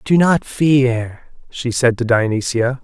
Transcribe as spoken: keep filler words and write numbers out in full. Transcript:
"Do not fear," she said to Dionysia.